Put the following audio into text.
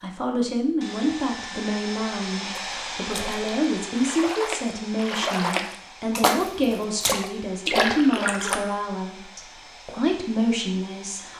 I followed him and went back to the main line. The propeller was instantly set in motion, and the yacht gave on speed as 20 miles per hour. Quite motionless,